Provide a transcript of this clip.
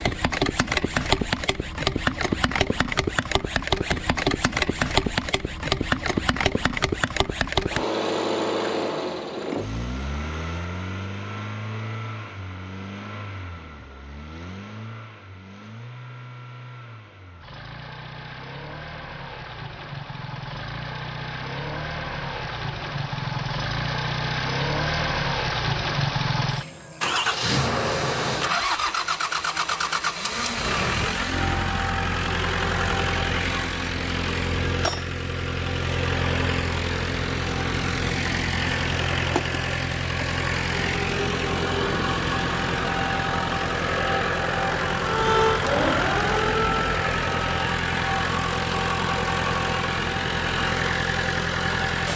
(no speech)